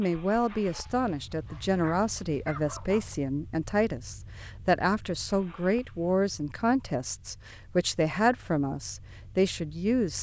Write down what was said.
may well be astonished at the generosity of Vespasian and Titus, that after so great wars and contests which they had from us, they should use